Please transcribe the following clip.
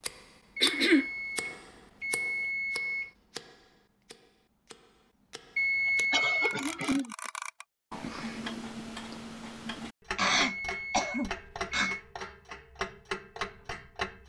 (no speech)